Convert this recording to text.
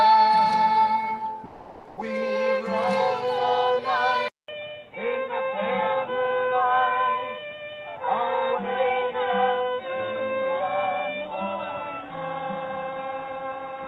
(no speech)